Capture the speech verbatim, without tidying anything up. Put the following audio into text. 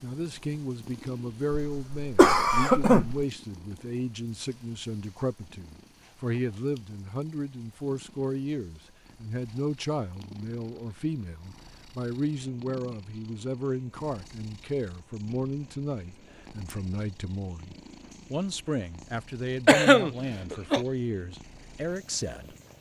Now this king was become a very old man, weakened and wasted with age and sickness and decrepitude, for he had lived an hundred and fourscore years, and had no child, male or female, by reason whereof he was ever in cart and care from morning to night, and from night to morn. One spring, after they had been in that land for four years, Eric said,